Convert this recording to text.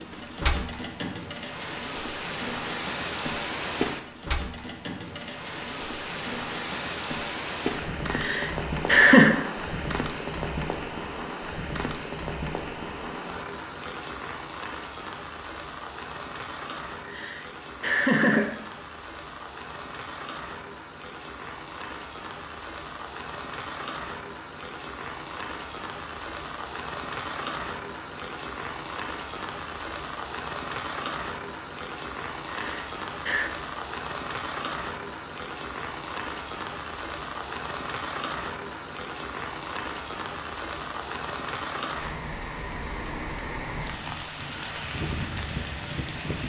(no speech)